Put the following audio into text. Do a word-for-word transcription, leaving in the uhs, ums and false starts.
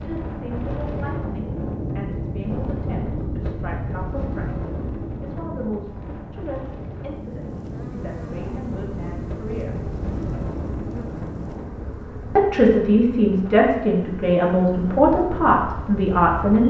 This singular lightning and its famous attempt to strike Castle Frank is one of the most picturesque incidents in that great and good man's career. Electricity seems destined to play a most important part in the arts and